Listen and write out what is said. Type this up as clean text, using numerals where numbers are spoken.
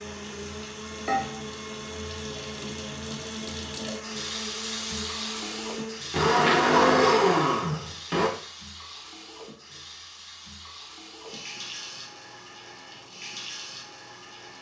(no speech)